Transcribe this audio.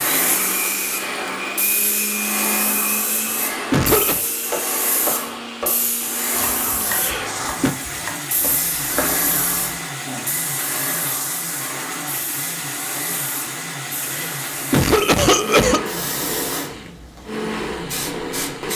(no speech)